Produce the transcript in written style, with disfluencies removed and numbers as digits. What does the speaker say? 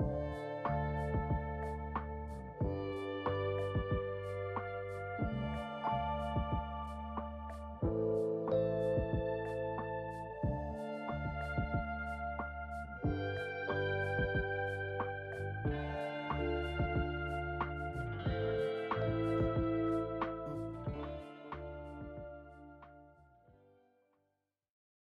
(no speech)